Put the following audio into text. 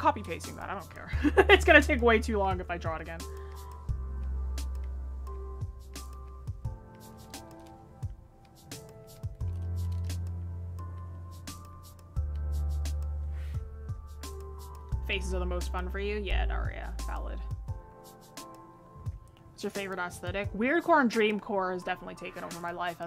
copy pasting that. I don't care. It's gonna take way too long if I draw it again. Faces are the most fun for you? Yeah, valid. What's your favorite aesthetic? Weirdcore and dreamcore has definitely taken over my life